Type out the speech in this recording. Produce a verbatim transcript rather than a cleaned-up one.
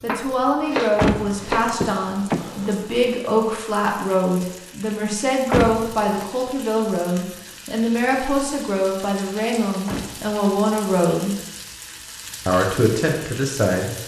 The Tuolumne Grove was passed on, the Big Oak Flat Road, the Merced Grove by the Coulterville Road, and the Mariposa Grove by the Raymond and Wawona Road. Are to attempt to decide